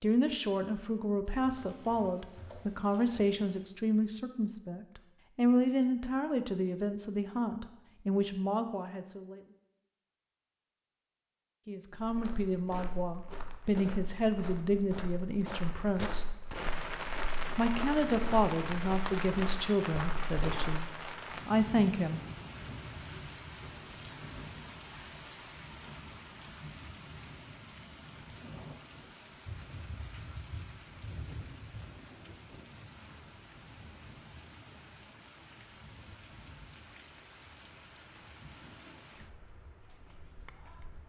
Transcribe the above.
During the short and frugal repast that followed, the conversation was extremely circumspect, and related entirely to the events of the hunt, in which Magua had so lately. "He has come," repeated Magua, bending his head with the dignity of an Eastern prince. "My Canada father does not forget his children," said the chief. "I thank him."